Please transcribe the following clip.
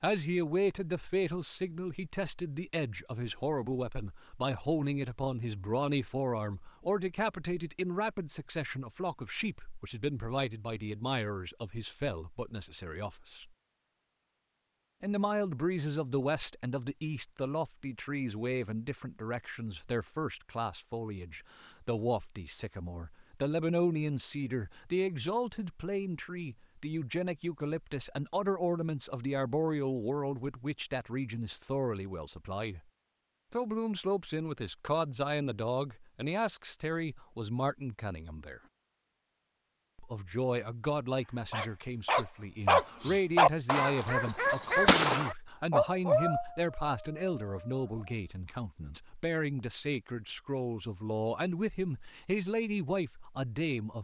As he awaited the fatal signal, he tested the edge of his horrible weapon by honing it upon his brawny forearm, or decapitated in rapid succession a flock of sheep which had been provided by the admirers of his fell but necessary office. In the mild breezes of the west and of the east, the lofty trees wave in different directions their first-class foliage, the wafty sycamore, the Lebanonian cedar, the exalted plane tree, the eugenic eucalyptus, and other ornaments of the arboreal world with which that region is thoroughly well supplied. So Bloom slopes in with his cod's eye and the dog, and he asks Terry, was Martin Cunningham there? Of joy, a godlike messenger came swiftly in, radiant as the eye of heaven, a comely youth, and behind him there passed an elder of noble gait and countenance, bearing the sacred scrolls of law, and with him his lady wife, a dame of